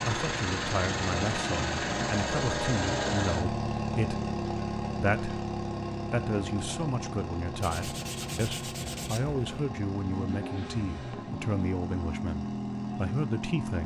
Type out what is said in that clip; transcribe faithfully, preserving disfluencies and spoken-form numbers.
unfortunately tired my last song, and a cup of tea, you know, it that that does you so much good when you're tired. Yes, I always heard you when you were making tea, returned the old Englishman. I heard the tea thing.